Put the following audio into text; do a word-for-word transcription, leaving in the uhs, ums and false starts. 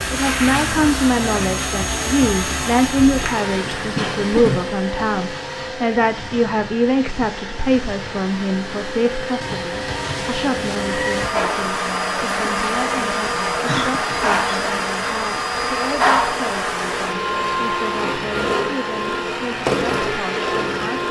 It has now come to my knowledge that you lent in your carriage for his removal from town, and that you have even accepted papers from him for safe custody. I shall know it will help you. It can be like an investigation on your heart to all these places, instead of very even to take the best part of your heart.